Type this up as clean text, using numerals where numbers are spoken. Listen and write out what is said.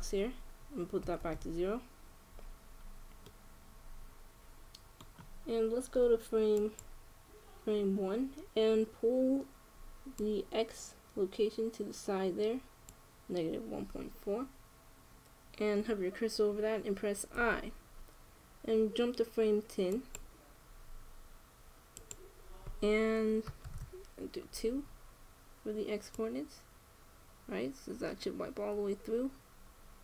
here and put that back to 0. And let's go to frame 1 and pull the X location to the side there, -1.4, and have your cursor over that and press I, and jump to frame 10 and do 2 for the X coordinates, right? So that should wipe all the way through.